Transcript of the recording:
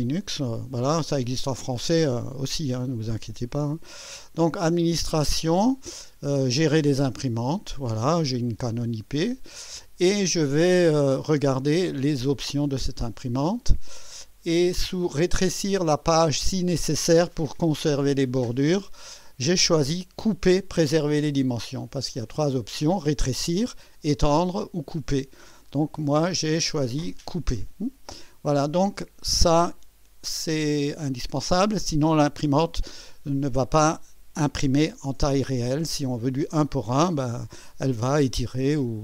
Linux, voilà, ça existe en français aussi, hein, ne vous inquiétez pas. Hein. Donc administration, gérer des imprimantes, voilà, j'ai une Canon IP et je vais regarder les options de cette imprimante et sous rétrécir la page si nécessaire pour conserver les bordures, j'ai choisi couper, préserver les dimensions parce qu'il y a 3 options, rétrécir, étendre ou couper. Donc moi j'ai choisi couper. Voilà, donc ça c'est indispensable, sinon l'imprimante ne va pas imprimer en taille réelle. Si on veut du 1 pour 1, ben, elle va étirer ou